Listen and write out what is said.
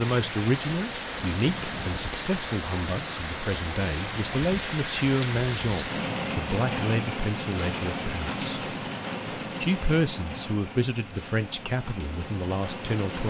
The most original, unique and successful humbugs of the present day was the late Monsieur Mangin, the black lead pencil letter of Paris. Few persons who have visited the French capital within the last 10 or 12